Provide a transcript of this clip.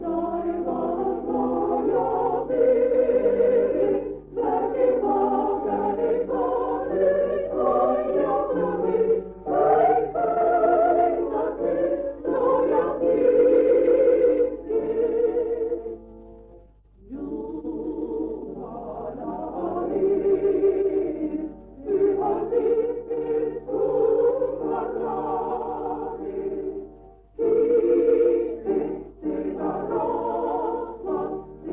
(no speech)